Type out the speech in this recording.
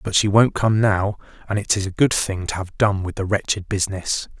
but she won't come now, and it is a good thing to have done with the wretched business.